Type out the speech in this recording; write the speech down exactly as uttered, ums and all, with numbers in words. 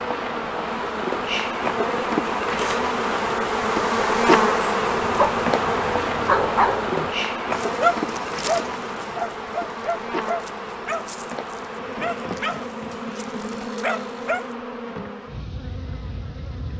(no speech)